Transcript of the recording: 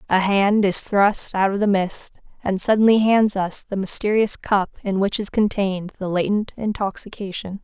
A hand is thrust out of the mist and suddenly hands us the mysterious cup in which is contained the latent intoxication.